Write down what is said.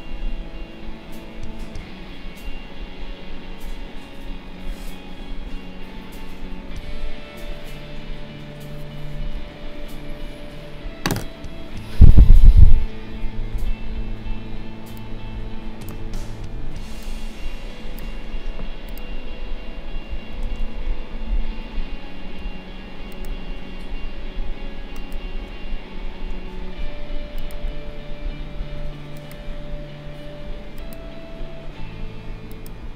(no speech)